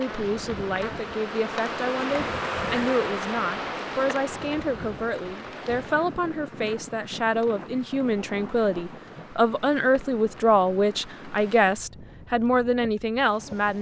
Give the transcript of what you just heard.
Produced the light that gave the effect, I wondered. I knew it was not, for as I scanned her covertly, there fell upon her face that shadow of inhuman tranquility, of unearthly withdrawal which, I guessed, had more than anything else maddened